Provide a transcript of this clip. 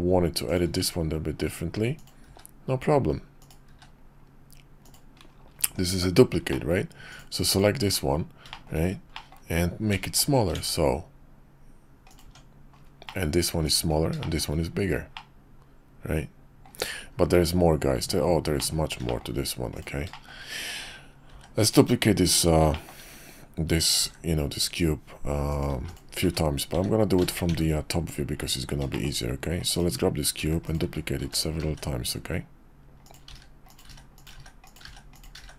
wanted to edit this one a bit differently, no problem. This is a duplicate, right? So select this one, right? And make it smaller. So, and this one is smaller and this one is bigger, right? But there's more, guys. There's much more to this one, okay? Let's duplicate this, this cube few times, but I'm gonna do it from the top view because it's gonna be easier, okay? So let's grab this cube and duplicate it several times, okay?